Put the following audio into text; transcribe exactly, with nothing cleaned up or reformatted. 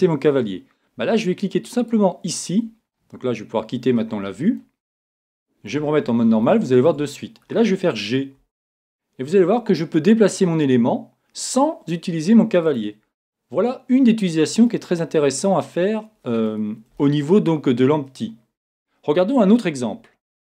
c'est mon cavalier. Bah là, je vais cliquer tout simplement ici. Donc là, je vais pouvoir quitter maintenant la vue. Je vais me remettre en mode normal, vous allez voir de suite. Et là, je vais faire G. Et vous allez voir que je peux déplacer mon élément sans utiliser mon cavalier. Voilà une des utilisations qui est très intéressante à faire euh, au niveau donc de l'empty. Regardons un autre exemple.